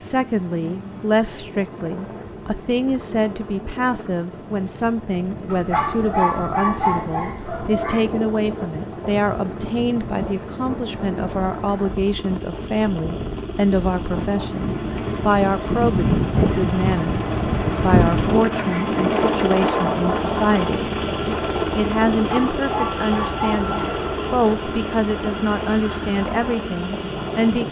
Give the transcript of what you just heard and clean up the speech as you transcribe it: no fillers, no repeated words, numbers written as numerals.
Secondly, less strictly, a thing is said to be passive when something, whether suitable or unsuitable, is taken away from it. They are obtained by the accomplishment of our obligations of family and of our profession, by our probity and good manners, by our fortune and situation in society. It has an imperfect understanding, both because it does not understand everything, and because